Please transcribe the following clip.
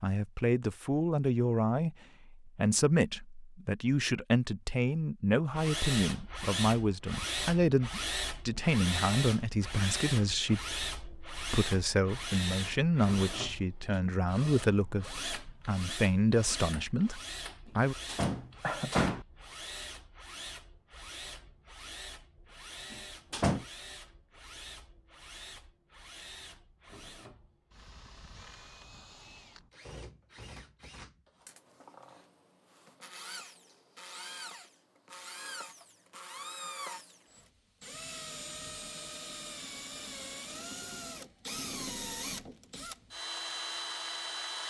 I have played the fool under your eye, and submit that you should entertain no high opinion of my wisdom." I laid a detaining hand on Etty's basket as she put herself in motion, on which she turned round with a look of unfeigned astonishment.